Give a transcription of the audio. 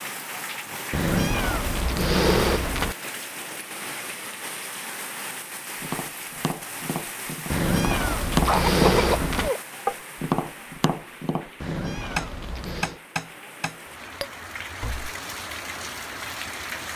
(no speech)